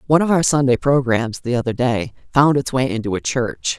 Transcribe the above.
One of our Sunday programs the other day found its way into a church.